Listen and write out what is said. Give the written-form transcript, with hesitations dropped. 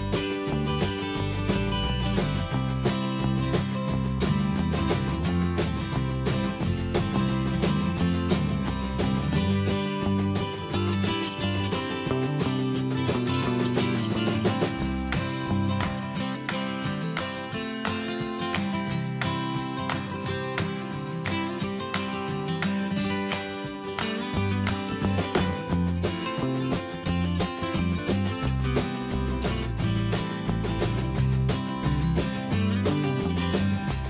(no speech)